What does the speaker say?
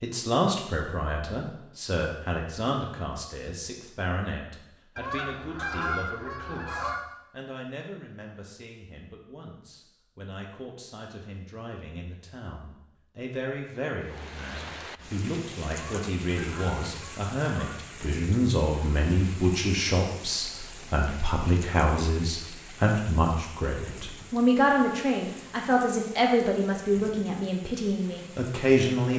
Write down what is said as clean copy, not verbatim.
Its last proprietor, Sir Alexander Carstairs, 6th Baronet, had been a good deal of a recluse, and I never remember seeing him but once, when I caught sight of him driving in the town. A very, very old man, who looked like what he really was, a hermit. Visions of many butchers' shops and public houses and much credit. When we got on the train, I felt as if everybody must be looking at me and pitying me. Occasionally